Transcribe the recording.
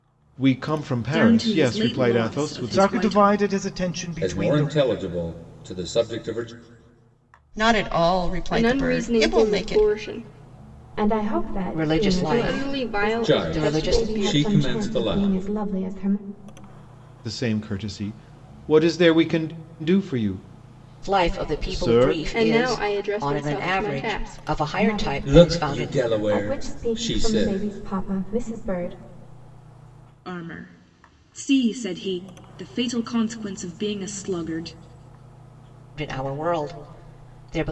We come from Paris. Yes, replied Athos. Sarka divided his attention between more intelligible to the subject of her... Not at all, replied the bird. It will make it. And I hope that religious life. She commenced aloud. The same courtesy. What is there we can do for you? Life of the people of Brief is, on an average, of a higher type than is found in Delaware, she said. Baby's papa, Mrs. Bird. Armor. See, said he, the fatal consequence of being a sluggard. In our world,